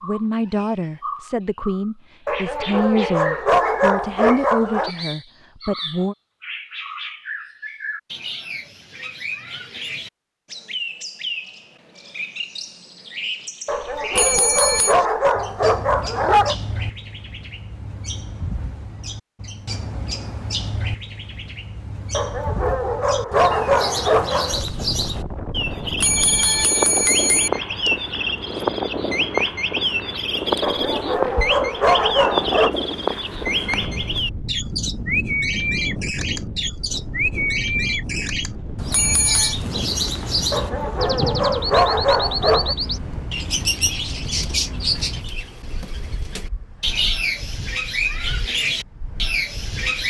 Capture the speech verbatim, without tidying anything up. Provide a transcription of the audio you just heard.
"When my daughter," said the queen, "is ten years old, you are to hand it over to her, but war."